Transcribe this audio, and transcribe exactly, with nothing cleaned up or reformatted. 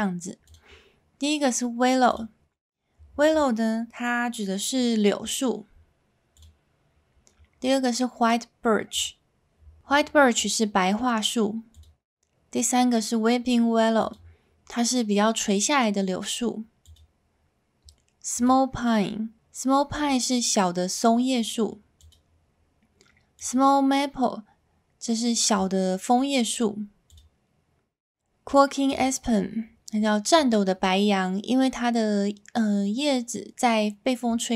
样子。第一个是 willow， willow 呢，它指的是柳树。第二个是 white birch， white birch 是白桦树。第三个是 weeping willow， 它是比较垂下来的柳树。small pine， small pine 是小的松叶树。small maple， 这是小的枫叶树。quaking aspen， 那叫颤抖的白杨，因为它的呃叶子在被风吹